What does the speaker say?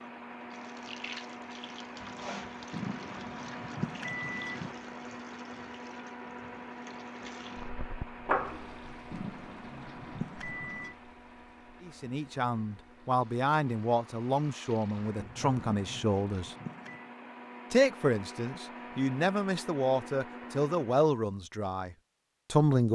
In each hand, while behind him walked a longshoreman with a trunk on his shoulders. Take, for instance, you never miss the water till the well runs dry, tumbling